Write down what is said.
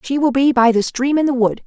He will be by the stream in the wood.